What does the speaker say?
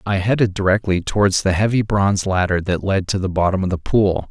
I headed directly towards the heavy bronze ladder that led to the bottom of the pool.